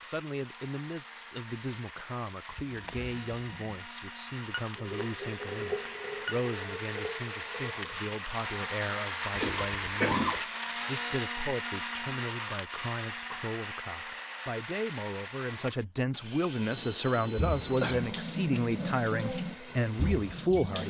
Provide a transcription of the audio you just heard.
Suddenly, in the midst of the dismal calm, a clear, gay, young voice, which seemed to come from the Rue Saint-Denis, rose and began to sing distinctly to the old popular air of By the Light of the Moon. This bit of poetry terminated by a cry of the crow of a cock. By day, moreover, in such a dense wilderness as surrounded us, was an exceedingly tiring and really foolhardy